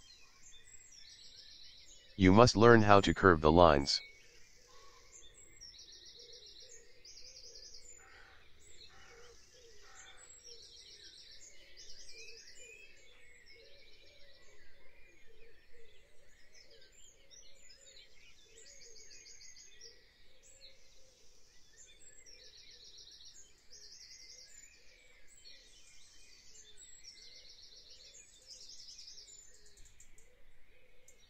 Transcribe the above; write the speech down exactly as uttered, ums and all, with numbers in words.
You must learn how to curve the lines.